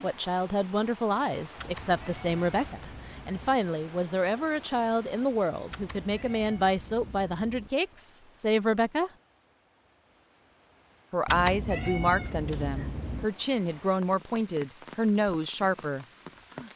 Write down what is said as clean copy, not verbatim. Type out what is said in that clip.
What child had wonderful eyes, except the same Rebecca? And finally, was there ever a child in the world who could make a man buy soap by the 100 cakes, save Rebecca? Her eyes had blue marks under them. Her chin had grown more pointed, her nose sharper.